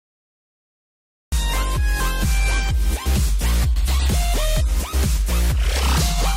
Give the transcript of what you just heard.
(no speech)